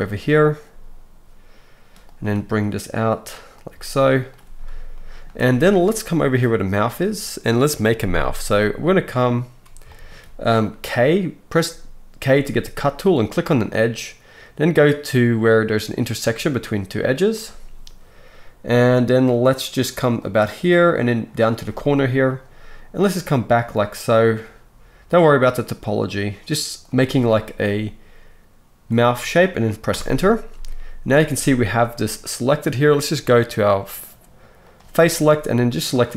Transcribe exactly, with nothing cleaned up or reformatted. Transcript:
over here, and then bring this out like so. And then let's come over here where the mouth is, and let's make a mouth. So we're gonna come um, K, press K to get the cut tool and click on an edge, then go to where there's an intersection between two edges. And then let's just come about here and then down to the corner here. And let's just come back like so. Don't worry about the topology, just making like a mouth shape and then press enter. Now you can see we have this selected here. Let's just go to our face select and then just select